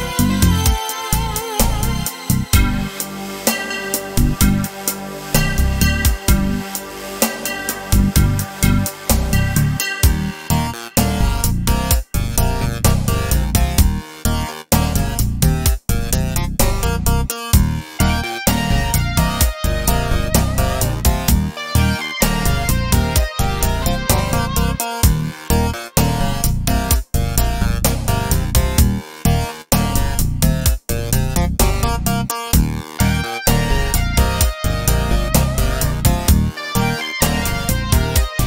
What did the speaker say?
(no speech)